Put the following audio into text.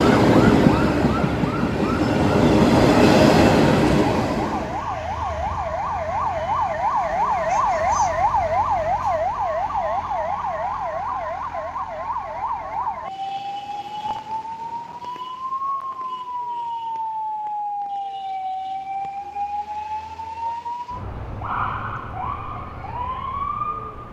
(no speech)